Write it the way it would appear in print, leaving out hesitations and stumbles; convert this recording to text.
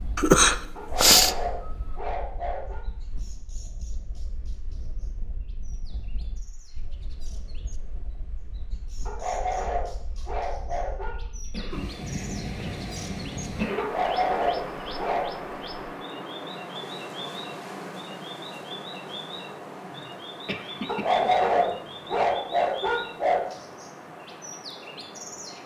(no speech)